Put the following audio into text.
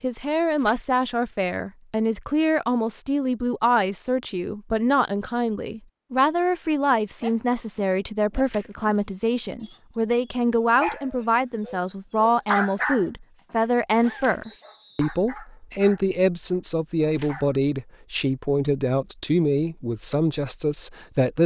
His hair and mustache are fair, and his clear, almost steely blue eyes search you, but not unkindly. Rather a free life seems necessary to their perfect acclimatization, where they can go out and provide themselves with raw animal food, feather and fur. People, and the absence of the able-bodied, she pointed out to me with some justice that this